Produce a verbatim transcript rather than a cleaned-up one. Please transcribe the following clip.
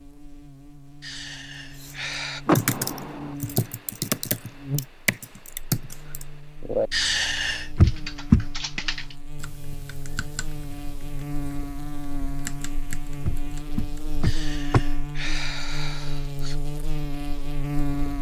What?